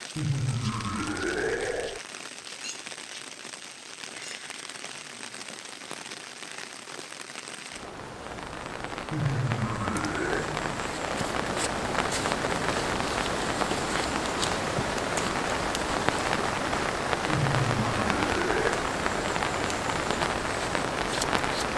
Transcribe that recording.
(no speech)